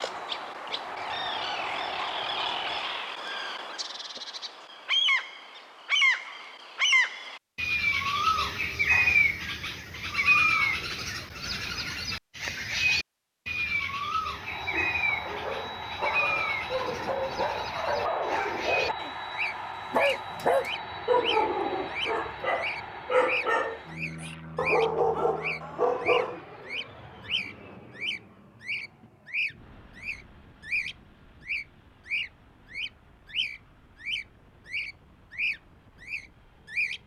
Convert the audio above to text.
(no speech)